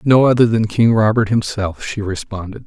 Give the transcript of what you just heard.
"No other than King Robert himself," she responded.